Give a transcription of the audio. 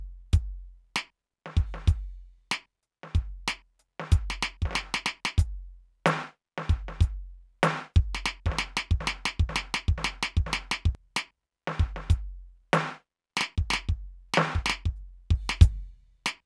(no speech)